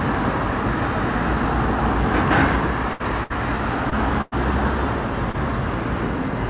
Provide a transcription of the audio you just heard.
(no speech)